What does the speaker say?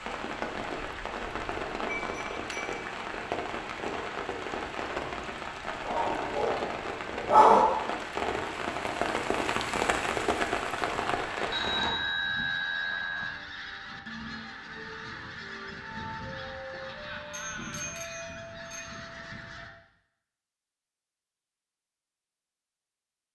(no speech)